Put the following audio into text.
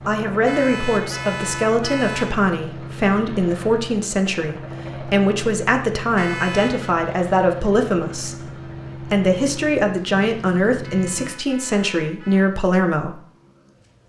I have read the reports of the skeleton of Trapani, found in the 14th century, and which was at the time identified as that of Polyphemus, and the history of the giant unearthed in the 16th century near Palermo.